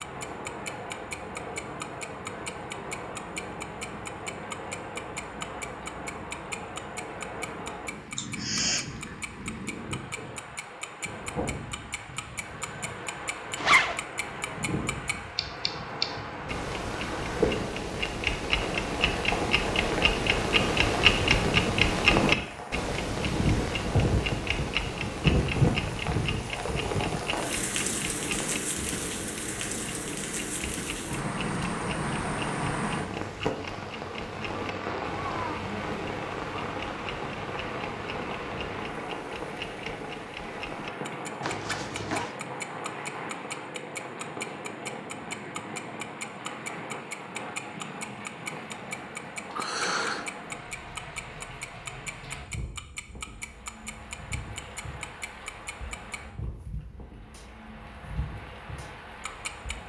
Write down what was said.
(no speech)